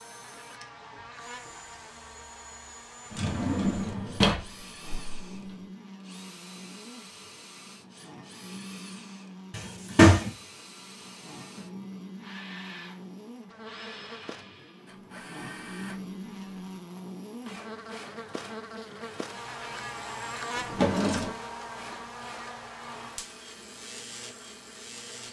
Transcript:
(no speech)